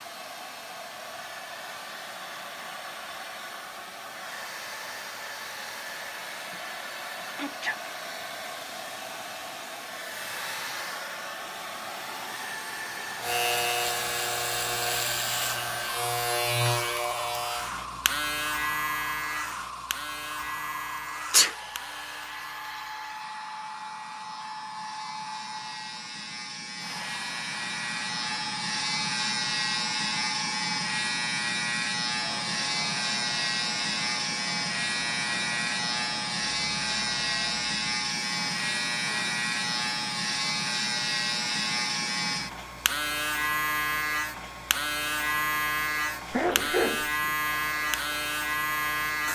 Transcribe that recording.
(no speech)